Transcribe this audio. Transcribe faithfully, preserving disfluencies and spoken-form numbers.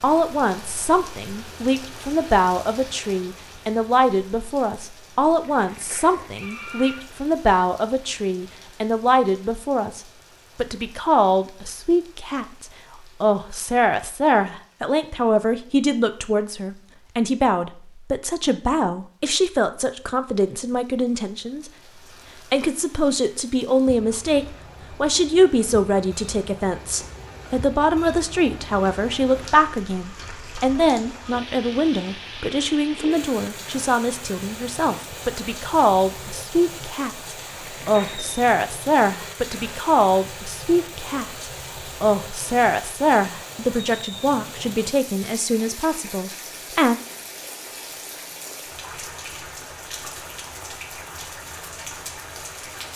All at once something leaped from the bough of a tree and alighted before us. All at once something leaped from the bough of a tree and alighted before us. But to be called a sweet cat! Oh, Sarah, Sarah! At length, however, he did look towards her, and he bowed. But such a bow! If she felt such confidence in my good intentions, and could suppose it to be only a mistake, why should you be so ready to take offence? At the bottom of the street, however, she looked back again, and then, not at a window, but issuing from the door, she saw Miss Tilney herself. But to be called a sweet cat! Oh, Sarah, Sarah! But to be called a sweet cat! Oh, Sarah, Sarah! The projected walk should be taken as soon as possible, and